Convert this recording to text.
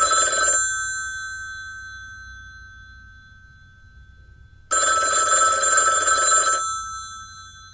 (no speech)